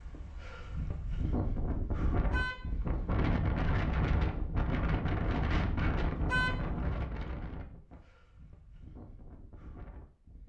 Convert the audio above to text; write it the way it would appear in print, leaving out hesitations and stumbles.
(no speech)